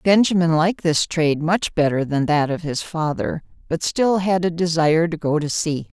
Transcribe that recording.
Benjamin liked this trade much better than that of his father, but still had a desire to go to sea.